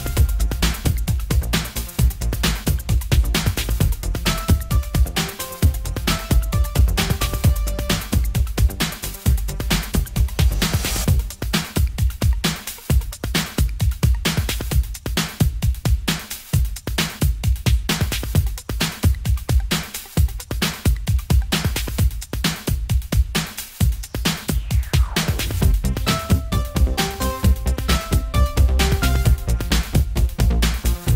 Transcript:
(no speech)